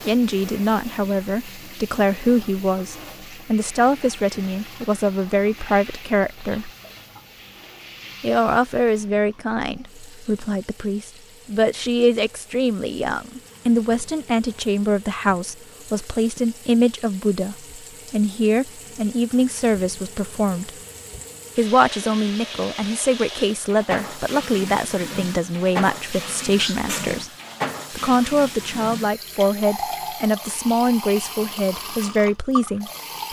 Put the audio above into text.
Genji did not, however, declare who he was, and the style of his retinue was of a very private character. "Your offer is very kind," replied the priest, "but she is extremely young." In the western antechamber of the house was placed an image of Buddha, and here an evening service was performed. "His watch is only nickel and his cigarette case leather, but luckily that sort of thing doesn't weigh much with station masters." The contour of the childlike forehead and of the small and graceful head was very pleasing,